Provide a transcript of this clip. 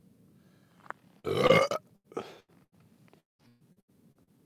(no speech)